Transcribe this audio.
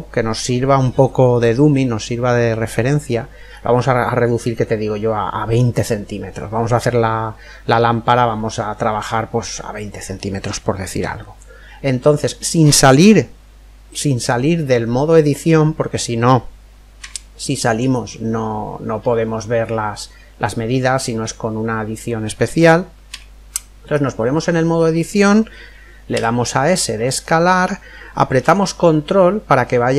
que nos sirva un poco de dummy, nos sirva de referencia. Vamos a reducir, ¿qué te digo yo?, a 20 centímetros. Vamos a hacer la lámpara, vamos a trabajar pues a 20 centímetros, por decir algo. Entonces, sin salir del modo edición, porque si no, si salimos no podemos ver las medidas, si no es con una edición especial. Entonces nos ponemos en el modo edición, le damos a S de escalar, apretamos control para que vaya